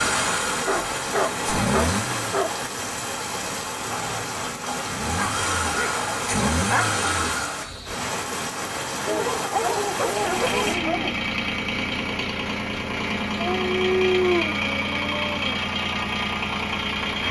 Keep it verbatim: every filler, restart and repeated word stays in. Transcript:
(no speech)